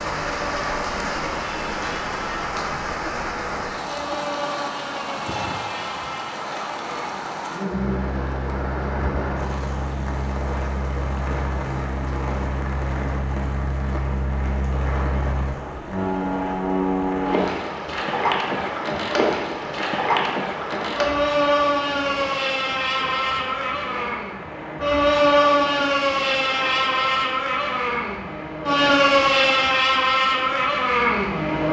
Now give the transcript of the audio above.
(no speech)